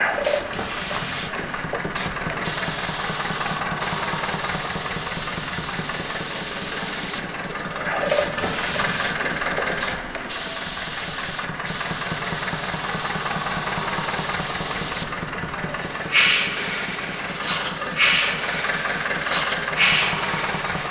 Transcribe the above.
(no speech)